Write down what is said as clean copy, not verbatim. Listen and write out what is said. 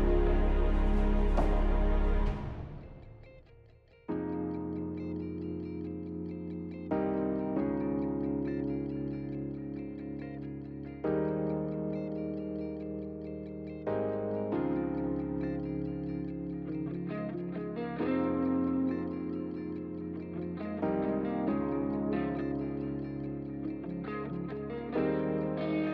(no speech)